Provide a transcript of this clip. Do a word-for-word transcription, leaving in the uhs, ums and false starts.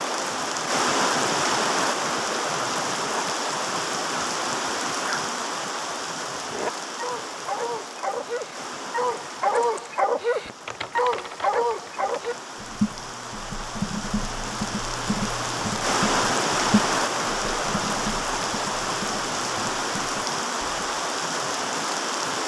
(no speech)